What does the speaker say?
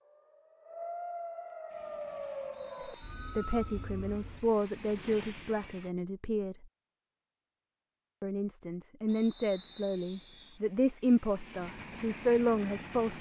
The petty criminals swore that their guilt was blacker than it appeared for an instant, and then said slowly that this impostor, who so long has falsely